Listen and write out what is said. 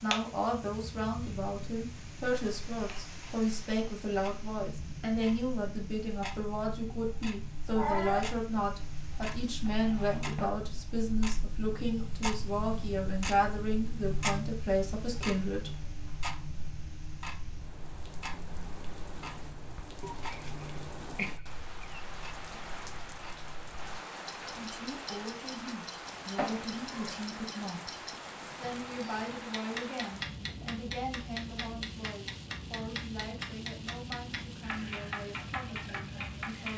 Now all those round about him heard his words, for he spake with a loud voice, and they knew what the bidding of the Wardruk would be, though they loitered not, but each man went about his business of looking to his war gear and gathering the appointed place of his kindred. He drew forth indeed, nor did he repeat it not. Then we abided while again, and again came the horn's voice, for belike they had no mind to come where they had covered him, because